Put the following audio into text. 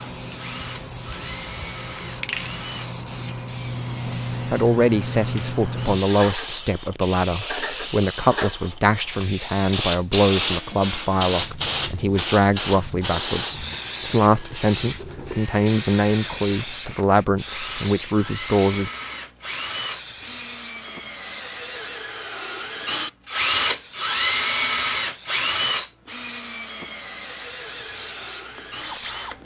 had already set his foot upon the lowest step of the ladder, when the cutlass was dashed from his hand by a blow from a clubbed firelock, and he was dragged roughly backwards. His last sentence contained the named clue to the labyrinth in which Rufus Dawes is